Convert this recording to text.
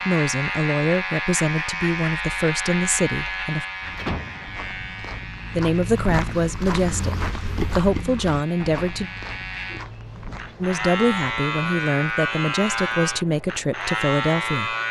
Norzen, a lawyer represented to be one of the first in the city, and the name of the craft was Majestic. The hopeful John endeavored to was doubly happy when he learned that the Majestic was to make a trip to Philadelphia.